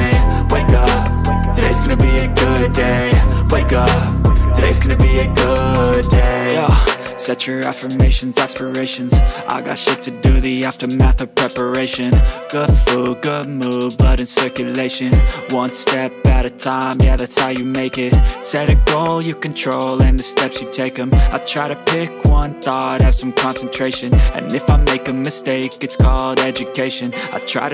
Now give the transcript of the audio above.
Wake up, today's gonna be a good day. Wake up, today's gonna be a good day. Yo, set your affirmations, aspirations. I got shit to do, the aftermath of preparation. Good food, good mood, blood in circulation. One step at a time, yeah, that's how you make it. Set a goal you control and the steps you take them. I try to pick one thought, have some concentration. And if I make a mistake, it's called education. I try to